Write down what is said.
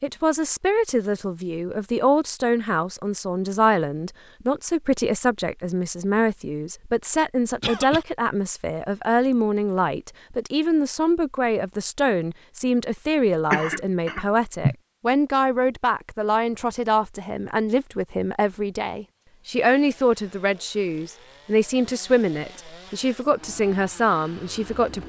It was a spirited little view of the old stone house on Saunders Island, not so pretty a subject as Mrs. Merrithew's, but set in such a delicate atmosphere of early morning light that even the sombre grey of the stone seemed etherealized and made poetic. When Guy rode back, the Lion trotted after him and lived with him every day. She only thought of the red shoes, and they seemed to swim in it, and she forgot to sing her psalm, and she forgot to